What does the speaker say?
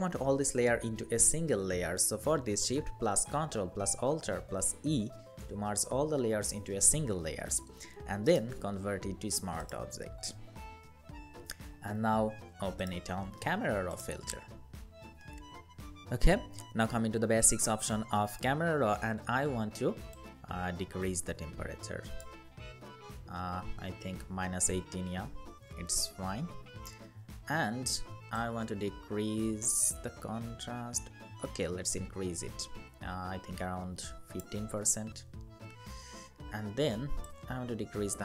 want all this layer into a single layer. So for this, Shift plus Ctrl plus Alt plus E to merge all the layers into a single layers, and then convert it to smart object. And now open it on Camera Raw filter. Okay, now coming to the basics option of Camera Raw, and I want to decrease the temperature. I think -18, yeah, it's fine. And I want to decrease the contrast. Okay, let's increase it. I think around 15%. And then I want to decrease the